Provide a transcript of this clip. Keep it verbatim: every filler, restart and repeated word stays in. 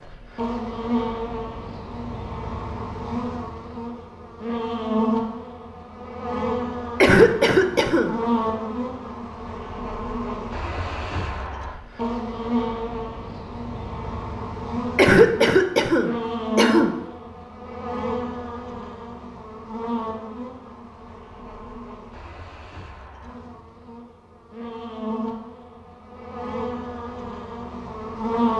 (no speech)